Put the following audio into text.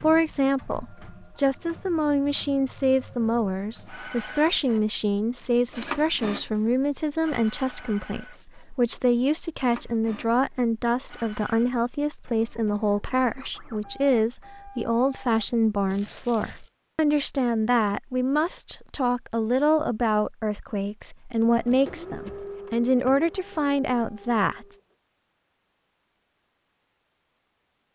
For example, just as the mowing machine saves the mowers, the threshing machine saves the threshers from rheumatism and chest complaints, which they used to catch in the draught and dust of the unhealthiest place in the whole parish, which is the old-fashioned barn's floor. To understand that, we must talk a little about earthquakes and what makes them. And in order to find out that,